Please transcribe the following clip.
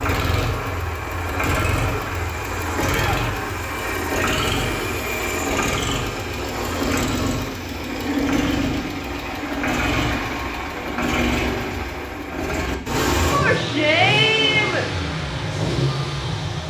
For shame!